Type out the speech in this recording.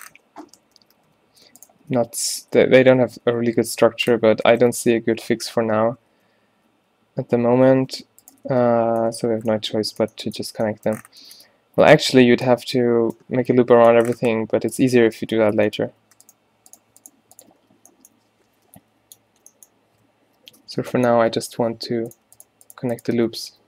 They don't have a really good structure, but I don't see a good fix for now at the moment. So we have no choice but to just connect them. Well, actually you'd have to make a loop around everything, but it's easier if you do that later. So for now I just want to connect the loops